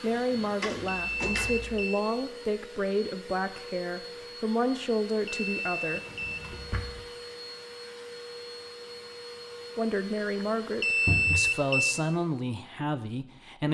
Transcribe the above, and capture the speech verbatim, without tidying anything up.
Mary Margaret laughed and switched her long, thick braid of black hair from one shoulder to the other. Wondered Mary Margaret. It fell silently heavy, and